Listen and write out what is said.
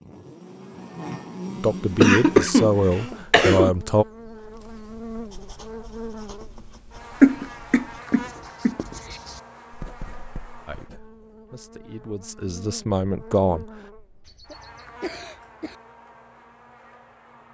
Dr. Beard is so ill that I am told. Mr. Edwards is this moment gone.